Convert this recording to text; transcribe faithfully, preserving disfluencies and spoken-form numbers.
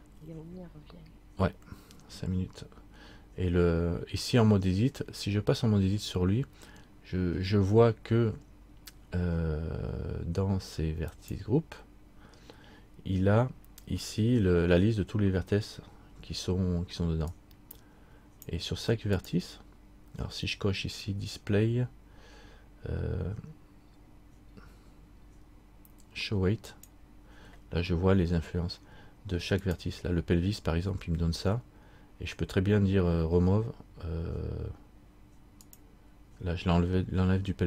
Ouais, cinq minutes. Et le ici en mode edit, si je passe en mode edit sur lui, je, je vois que euh, dans ces vertices groupes, il a ici le, la liste de tous les vertices qui sont, qui sont dedans. Et sur chaque vertice, alors si je coche ici display, euh, show weight, là je vois les influences de chaque vertice. Là le pelvis par exemple, il me donne ça. Et je peux très bien dire euh, remove. Euh, là je l'enlève du pelvis.